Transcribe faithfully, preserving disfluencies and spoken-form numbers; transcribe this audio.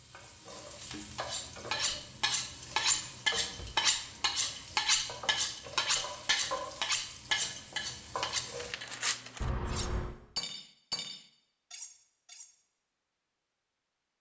(no speech)